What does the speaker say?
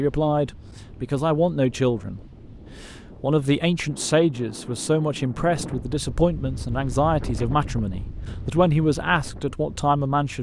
He replied, "Because I want no children." One of the ancient sages was so much impressed with the disappointments and anxieties of matrimony that when he was asked at what time a man should